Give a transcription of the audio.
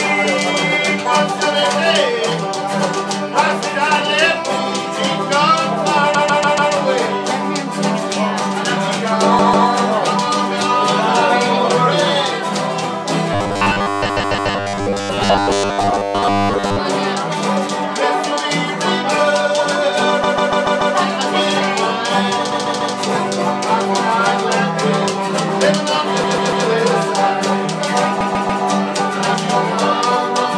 (no speech)